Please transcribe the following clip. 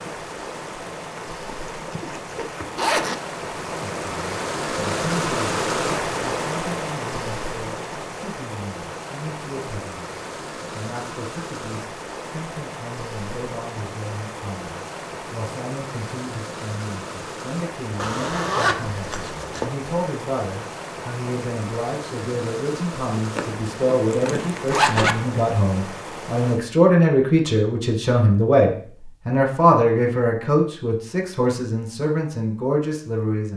He told his father how he had been obliged to give the urgent promise to bestow whatever he first met when he got home on an extraordinary creature which had shown him the way. And her father gave her a coach with 6 horses and servants in gorgeous liveries